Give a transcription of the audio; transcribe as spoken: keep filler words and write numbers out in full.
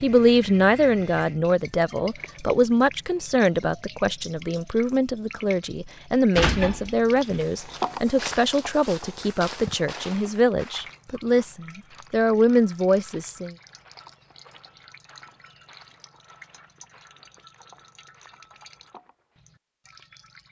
He believed neither in God nor the devil, but was much concerned about the question of the improvement of the clergy and the maintenance of their revenues, and took special trouble to keep up the church in his village. But listen, there are women's voices singing.